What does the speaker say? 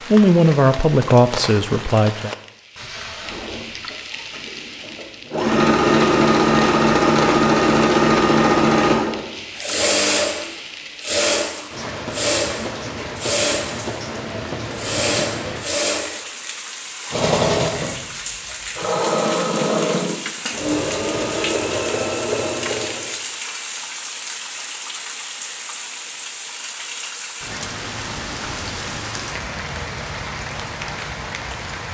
Only one of our public officers replied that.